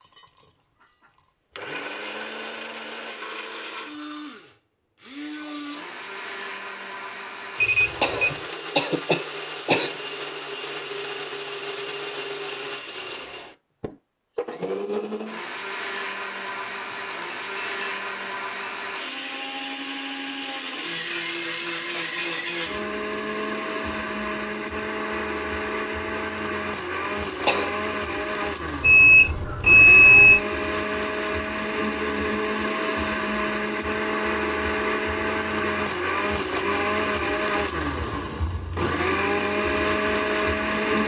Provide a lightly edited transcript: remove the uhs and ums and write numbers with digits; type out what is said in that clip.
(no speech)